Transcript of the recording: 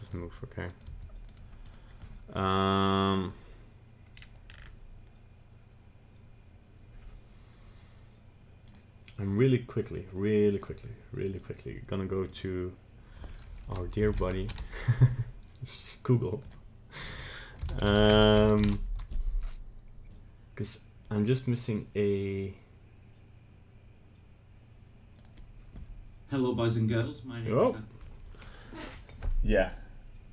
Just move, okay. I'm really quickly gonna go to our dear buddy Google, because I'm just missing a. Hello, boys and girls. My name is. Yeah.